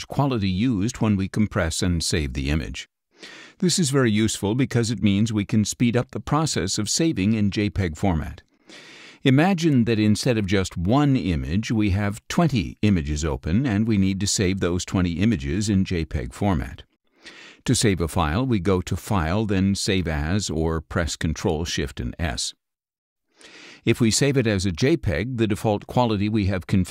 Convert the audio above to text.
quality used when we compress and save the image. This is very useful because it means we can speed up the process of saving in JPEG format. Imagine that instead of just one image, we have 20 images open, and we need to save those 20 images in JPEG format. To save a file, we go to File, then Save As, or press Ctrl, Shift, and S. If we save it as a JPEG, the default quality we have configured